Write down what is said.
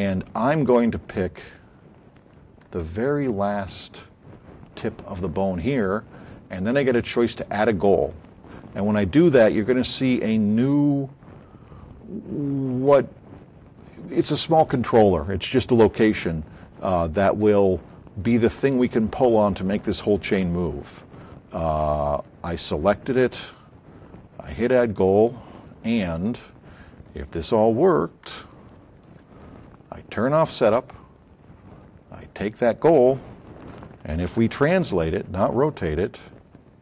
And I'm going to pick the very last tip of the bone here, and then I get a choice to add a goal. And when I do that, you're going to see a new, it's a small controller. It's just a location that will be the thing we can pull on to make this whole chain move. I selected it, I hit add goal, and if this all worked, I turn off setup, I take that goal, and if we translate it, not rotate it,